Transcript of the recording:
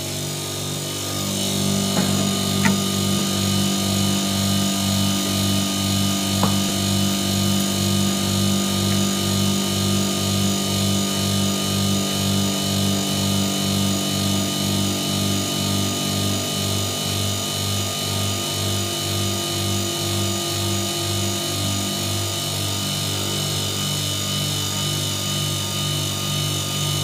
(no speech)